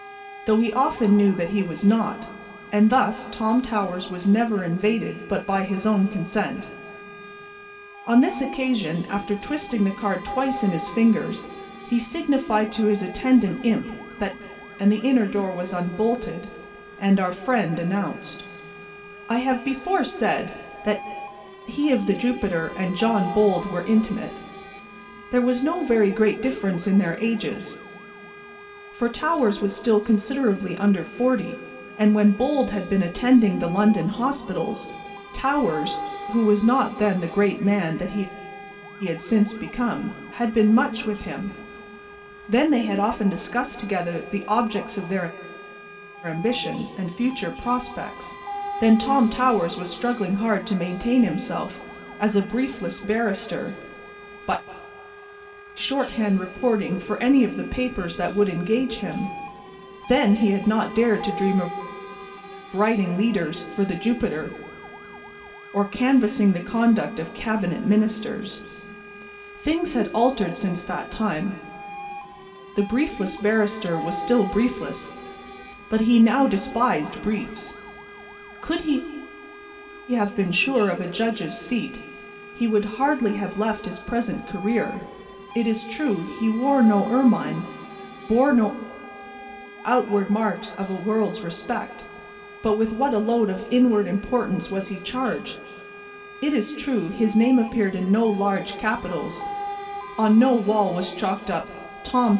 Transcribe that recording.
though he often knew that he was not, and thus Tom Towers was never invaded but by his own consent. On this occasion, after twisting the card twice in his fingers, he signified to his attendant imp that the inner door was unbolted, and our friend announced. I have before said that he of the Jupiter and John Bold were intimate. There was no very great difference in their ages, for Towers was still considerably under 40, and when Bold had been attending the London hospitals, Towers, who was not then the great man that he had since become, had been much with him. Then they had often discussed together the objects of their ambition and future prospects. Then Tom Towers was struggling hard to maintain himself as a briefless barrister, but shorthand reporting for any of the papers that would engage him. Then he had not dared to dream of writing leaders for the Jupiter, or canvassing the conduct of cabinet ministers. Things had altered since that time. The briefless barrister was still briefless, but he now despised briefs. Could he have been sure of a judge's seat, he would hardly have left his present career. It is true he wore no ermine, bore no outward marks of a world's respect, but with what a load of inward importance was he charged! It is true his name appeared in no large capitals. On no wall was chalked up, Tom